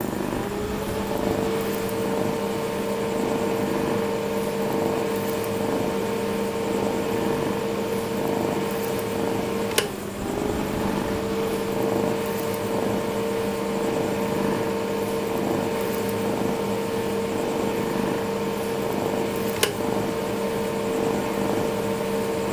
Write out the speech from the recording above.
(no speech)